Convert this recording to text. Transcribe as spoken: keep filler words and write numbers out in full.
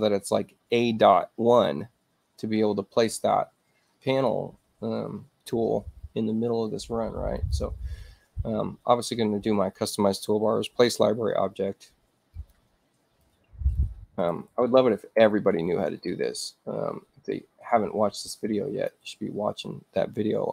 that it's like A dot one to be able to place that panel um, tool in the middle of this run, right? So um, obviously going to do my customized toolbars, place library object. Um, I would love it if everybody knew how to do this. Um, if they haven't watched this video yet, you should be watching that video.